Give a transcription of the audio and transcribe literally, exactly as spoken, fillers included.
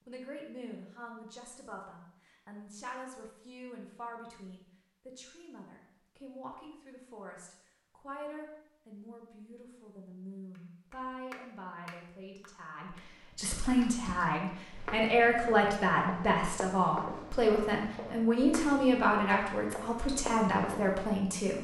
When the great moon hung just above them, and shadows were few and far between, the Tree Mother came walking through the forest, quieter and more beautiful than the moon. By and by they played tag, just plain tag, and Eric liked that best of all. Play with them, and when you tell me about it afterwards, I'll pretend I was there playing too.